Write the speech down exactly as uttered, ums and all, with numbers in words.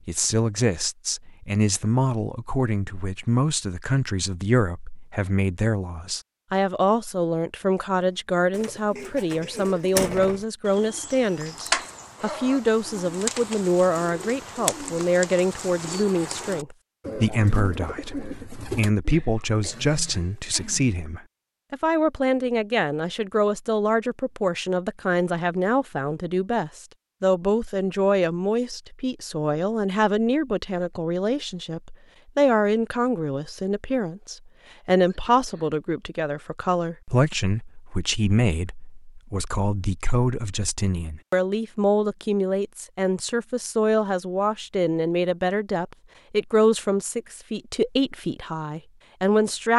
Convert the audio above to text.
it still exists and is the model according to which most of the countries of Europe have made their laws. I have also learnt from cottage gardens how pretty are some of the old roses grown as standards. A few doses of liquid manure are a great help when they are getting towards blooming strength. The emperor died, and the people chose Justin to succeed him. If I were planting again, I should grow a still larger proportion of the kinds I have now found to do best. Though both enjoy a moist peat soil and have a near botanical relationship, they are incongruous in appearance, and impossible to group together for color. The collection, which he made, was called the Code of Justinian. Where leaf mold accumulates and surface soil has washed in and made a better depth, it grows from six feet to eight feet high, and when strapped